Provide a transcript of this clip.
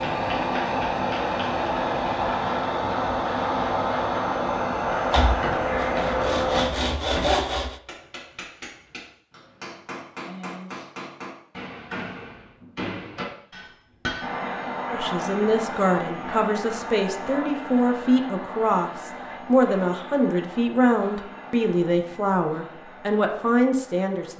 Bushes in this garden covers a space 34 feet across, more than 100 feet round. Freely they flower, and what fine standards